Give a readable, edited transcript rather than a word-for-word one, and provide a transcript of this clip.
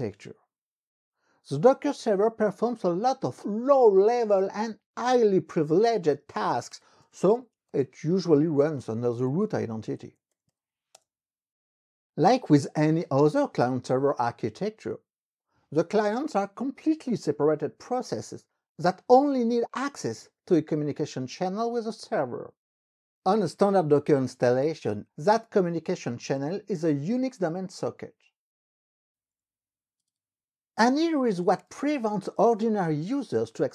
architecture. The Docker server performs a lot of low-level and highly privileged tasks, so it usually runs under the root identity. Like with any other client-server architecture, the clients are completely separated processes that only need access to a communication channel with the server. On a standard Docker installation, that communication channel is a Unix daemon socket. And here is what prevents ordinary users to